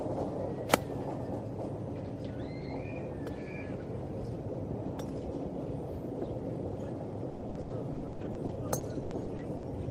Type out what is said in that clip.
(no speech)